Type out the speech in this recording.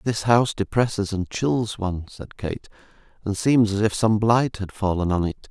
"This house depresses and chills one," said Kate, "and seems as if some blight had fallen on it.